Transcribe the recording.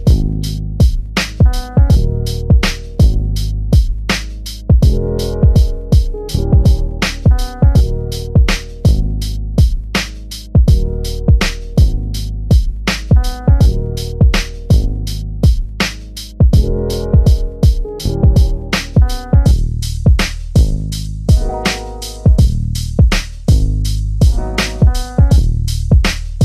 (no speech)